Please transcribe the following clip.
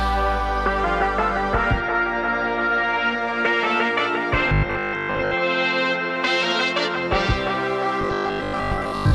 (no speech)